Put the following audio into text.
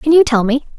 Can you tell me?